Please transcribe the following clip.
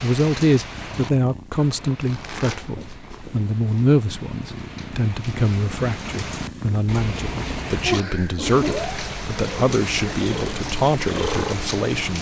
The result is that they are constantly fretful, and the more nervous ones tend to become refractory and unmanageable. That she had been deserted, but that others should be able to taunt her with her isolation